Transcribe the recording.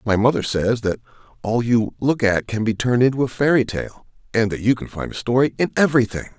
My mother says that all you look at can be turned into a fairy tale, and that you can find a story in everything.